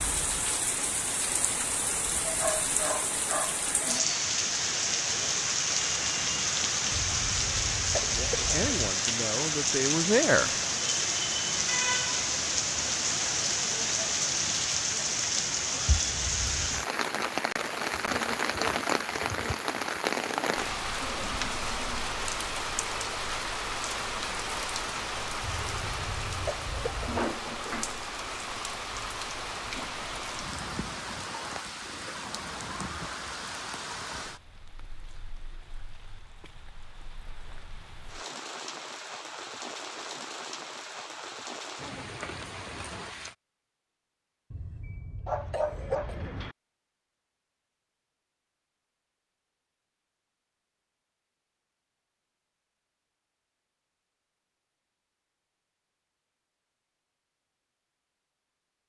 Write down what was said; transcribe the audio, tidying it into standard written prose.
Anyone to know that they were there.